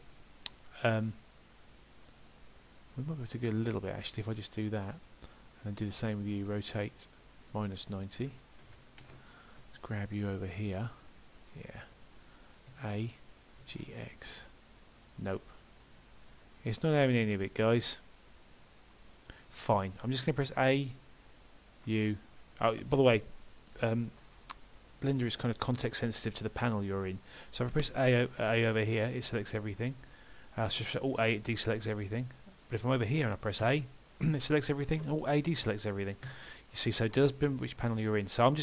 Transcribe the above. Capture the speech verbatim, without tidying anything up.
Um, we might be able to get a little bit actually if I just do that and do the same with you. Rotate minus ninety. Let's grab you over here. Yeah. A G X. Nope. It's not having any of it, guys. Fine. I'm just going to press A, U. Oh, by the way, um, Blender is kind of context sensitive to the panel you're in. So if I press A, A over here, it selects everything. Uh, so if I Alt A, it deselects everything. But if I'm over here and I press A, it selects everything. Alt A deselects everything. You see, so it does bring which panel you're in. So I'm just